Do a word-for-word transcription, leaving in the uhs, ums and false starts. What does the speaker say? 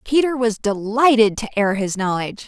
Peter was delighted to air his knowledge.